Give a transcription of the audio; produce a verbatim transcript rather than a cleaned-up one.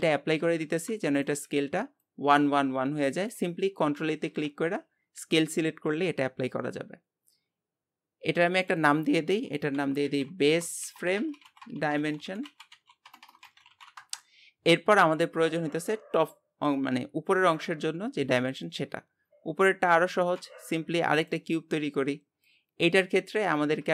এটা অ্যাপ্লাই করে দিতেছি যেন এটা স্কেলটা ওয়ান ওয়ান ওয়ান হয়ে যায়। সিম্পলি কন্ট্রোল এতে ক্লিক করে স্কেল সিলেক্ট করলে এটা অ্যাপ্লাই করা যাবে। এটার আমি একটা নাম দিয়ে দিই, এটার নাম দিয়ে দিই বেস ফ্রেম ডাইমেনশন। এরপর আমাদের প্রয়োজন হইতেছে টপ মানে উপরের অংশের জন্য যে ডাইমেনশন সেটা। উপরেরটা আরও সহজ, সিম্পলি আরেকটা কিউব তৈরি করি। এটার ক্ষেত্রে আমাদেরকে